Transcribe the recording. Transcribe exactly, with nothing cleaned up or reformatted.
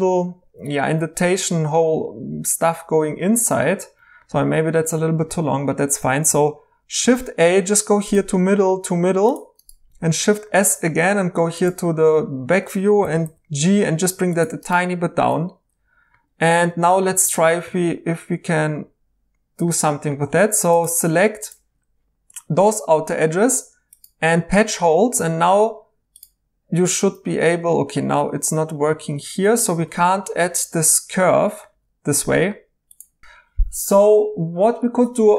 yeah, indentation, whole stuff going inside. So maybe that's a little bit too long, but that's fine. So Shift A, just go here to middle to middle, and Shift S again and go here to the back view, and G, and just bring that a tiny bit down. And now let's try if we, if we can do something with that. So select those outer edges and patch holes, and now you should be able, okay, now it's not working here, so we can't add this curve this way. So what we could do